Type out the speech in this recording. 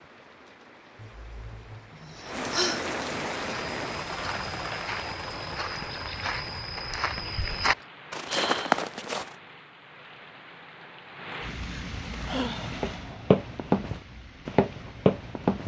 (no speech)